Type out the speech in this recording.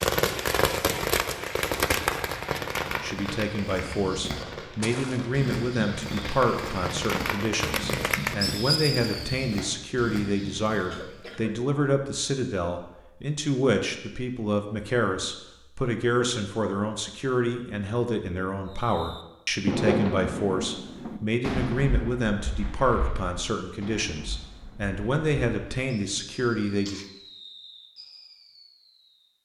should be taken by force, made an agreement with them to depart upon certain conditions. And when they had obtained the security they desired, they delivered up the citadel, into which the people of Machaerus put a garrison for their own security and held it in their own power, should be taken by force, made an agreement with them to depart upon certain conditions. And when they had obtained the security they